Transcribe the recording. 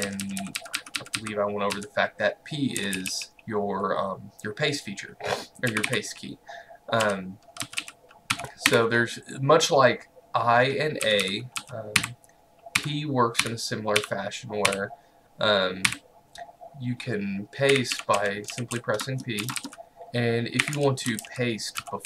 and I believe I went over the fact that P is your paste feature, or your paste key. So there's, much like I and A, P works in a similar fashion where you can paste by simply pressing P, and if you want to paste